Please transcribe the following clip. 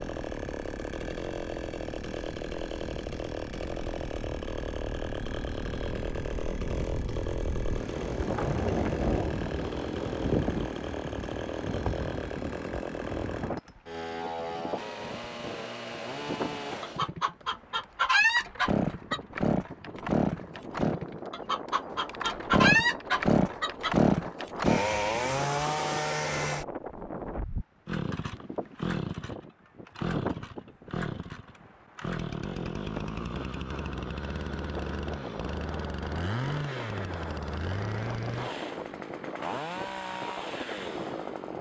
(no speech)